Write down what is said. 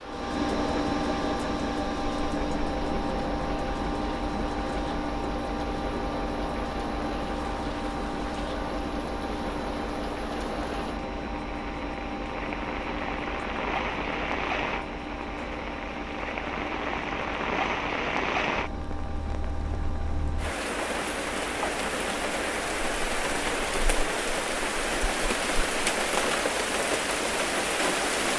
(no speech)